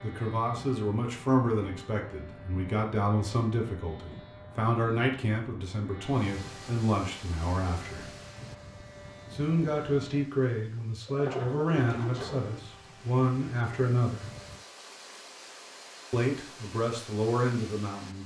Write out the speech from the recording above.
The crevasses were much firmer than expected, and we got down with some difficulty, found our night camp of December 20th, and lunched an hour after. Soon got to a steep grade when the sledge overran and upset us, one after another. Late, abreast the lower end of the mountain,